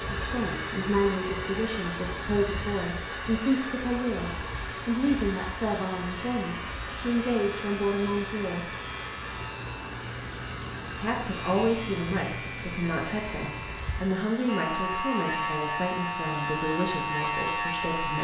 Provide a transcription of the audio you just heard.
The strength and manly disposition of this supposed boy increased with her years, and leaving that servile employment, she engaged on board a man of war. Cats would always see the mice, but could not touch them, and the hungry mice were tormented by the sight and smell of the delicious morsels which they could not